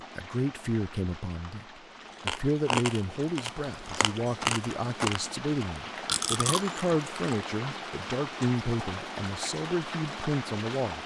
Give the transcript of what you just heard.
A great fear came upon Dick, a fear that made him hold his breath as he walked into the oculist's waiting room, where the heavy carved furniture, the dark green paper, and the silver-hued prints on the wall